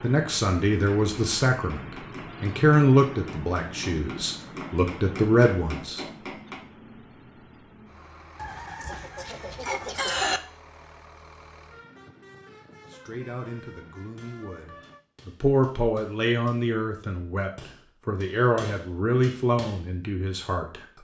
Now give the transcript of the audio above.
The next Sunday there was the sacrament, and Karen looked at the black shoes, looked at the red ones. Straight out into the gloomy wood. The poor poet lay on the earth and wept, for the arrow had really flown into his heart.